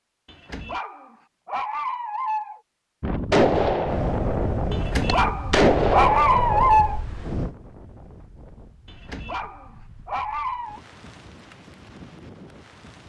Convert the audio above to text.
(no speech)